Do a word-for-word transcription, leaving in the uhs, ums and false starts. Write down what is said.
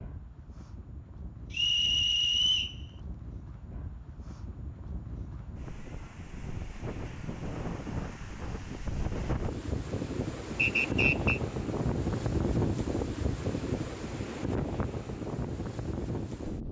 (no speech)